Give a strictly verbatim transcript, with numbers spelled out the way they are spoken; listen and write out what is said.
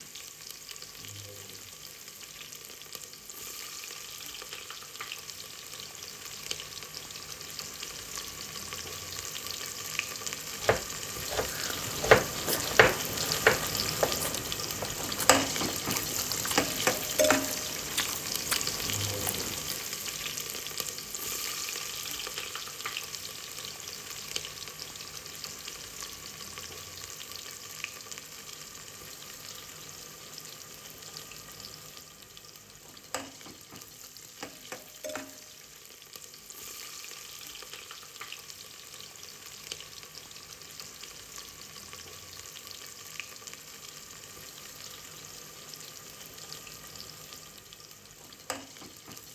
(no speech)